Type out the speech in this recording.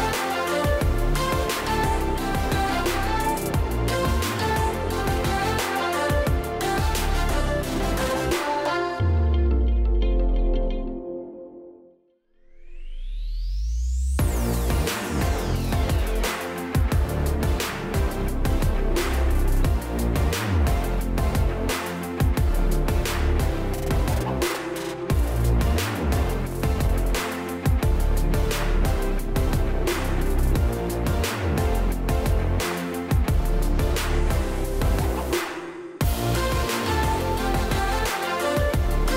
(no speech)